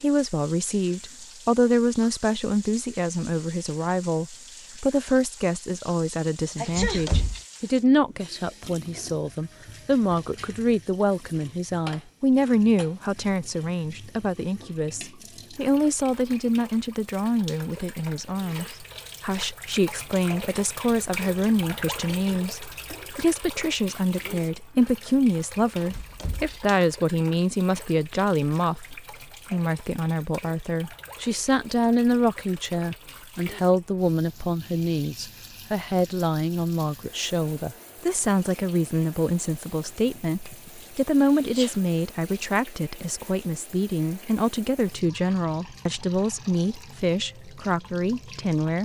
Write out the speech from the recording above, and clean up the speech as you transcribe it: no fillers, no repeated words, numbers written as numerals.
He was well received, although there was no special enthusiasm over his arrival, but the first guest is always at a disadvantage. He did not get up when he saw them, though Margaret could read the welcome in his eye. We never knew how Terence arranged about the incubus. We only saw that he did not enter the drawing room with it in his arms. "Hush," she exclaimed at this chorus of Hibernian Christian names. "It is Patricia's undeclared, impecunious lover." "If that is what he means, he must be a jolly muff," remarked the Honourable Arthur. She sat down in the rocking chair and held the woman upon her knees, her head lying on Margaret's shoulder. This sounds like a reasonable and sensible statement, yet the moment it is made I retract it as quite misleading and altogether too general. Vegetables, meat, fish, crockery, tinware,